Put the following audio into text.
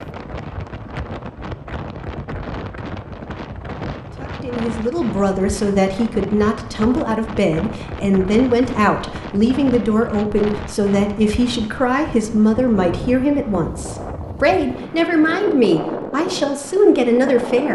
Tucked in his little brother so that he could not tumble out of bed, and then went out, leaving the door open so that if he should cry, his mother might hear him at once. "Braid, never mind me. I shall soon get another fare."